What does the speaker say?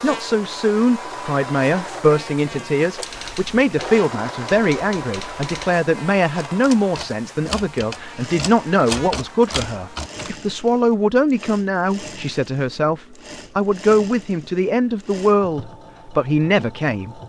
"Not so soon," cried Maya, bursting into tears, which made the field mouse very angry and declared that Maya had no more sense than the other girl and did not know what was good for her. "If the swallow would only come now," she said to herself, "I would go with him to the end of the world." But he never came.